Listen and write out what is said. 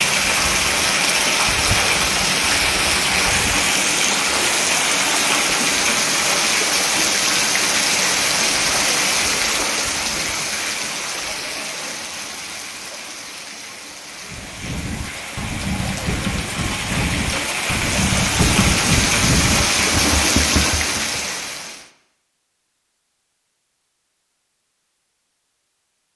(no speech)